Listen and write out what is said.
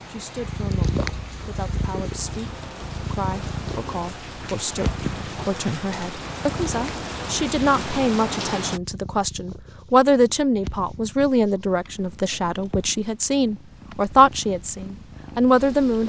She stood for a moment, without the power to speak, cry, or call, or stir, or turn her head. Comme ça? She did not pay much attention to the question whether the chimney pot was really in the direction of the shadow which she had seen, or thought she had seen, and whether the moon